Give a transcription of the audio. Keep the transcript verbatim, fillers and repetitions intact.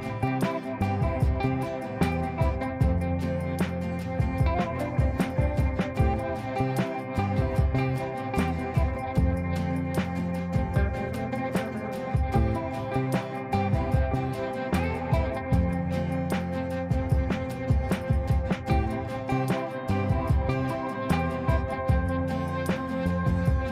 (no speech)